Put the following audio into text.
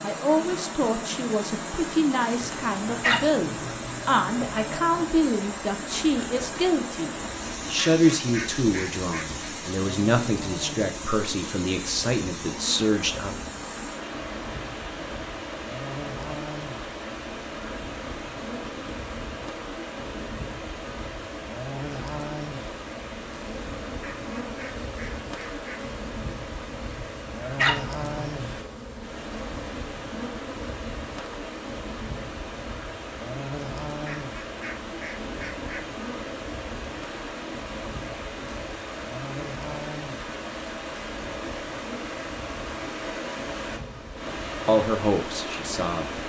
I always thought she was a pretty nice kind of a girl, and I can't believe that she is guilty." Shutters here too were drawn, and there was nothing to distract Percy from the excitement that surged up. All her hopes, she sobbed,